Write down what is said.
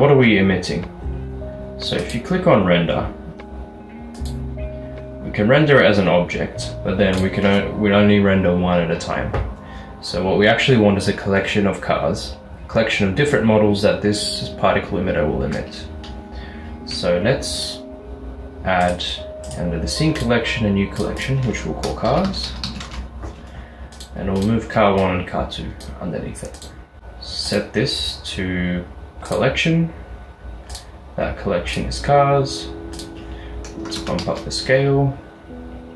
What are we emitting? So if you click on render, we can render it as an object, but then we'd only render one at a time. So what we actually want is a collection of cars, a collection of different models that this particle emitter will emit. So let's add under the scene collection a new collection, which we'll call cars, and we'll move car 1 and car 2 underneath it. Set this to collection. That collection is cars. Let's bump up the scale.